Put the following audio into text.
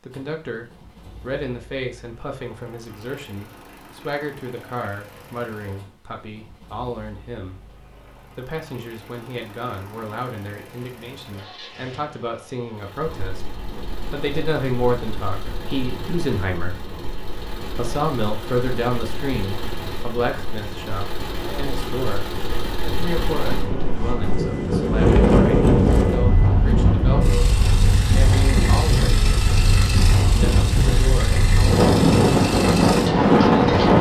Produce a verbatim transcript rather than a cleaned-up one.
The conductor, red in the face and puffing from his exertion, swaggered through the car, muttering, "Puppy, I'll learn him." The passengers, when he had gone, were loud in their indignation, and talked about singing a protest, but they did nothing more than talk. He, Dusenheimer. A sawmill further down the stream, a blacksmith shop, and a store, and three or four unequal dwellings of the Slavic variety, though rich development, and being all rich. Then up to the door and